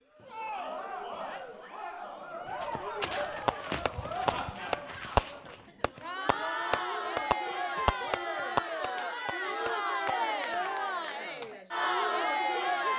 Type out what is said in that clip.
(no speech)